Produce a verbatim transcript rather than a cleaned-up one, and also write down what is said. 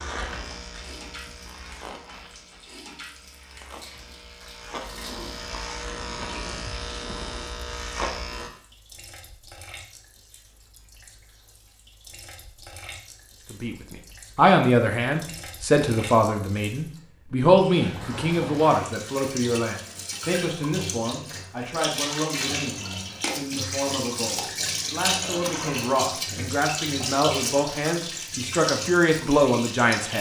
Compete with me. I, on the other hand, said to the father of the maiden, Behold me, the king of the waters that flow through your land. Famous in this form, I tried one road with any, in the form of a bull. At last the one became wroth, and grasping his mallet with both hands, he struck a furious blow on the giant's head.